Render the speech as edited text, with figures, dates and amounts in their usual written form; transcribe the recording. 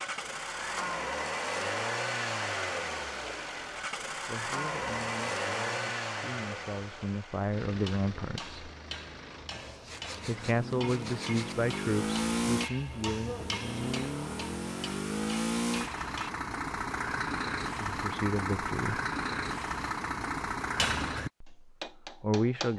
From the fire of the ramparts. The castle was besieged by troops who seemed willing in pursuit of victory. Or we shall